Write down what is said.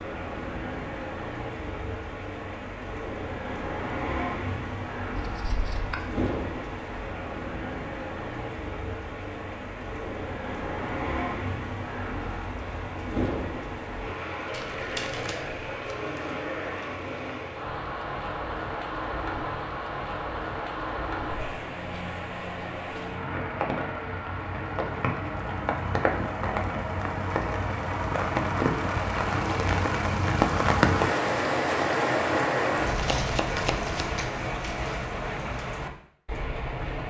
(no speech)